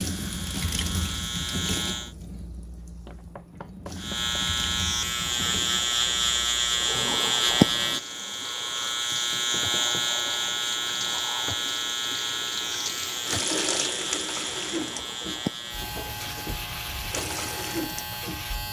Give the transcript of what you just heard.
(no speech)